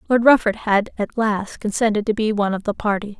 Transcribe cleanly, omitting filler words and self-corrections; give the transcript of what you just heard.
Lord Rufford had at last consented to be one of the party.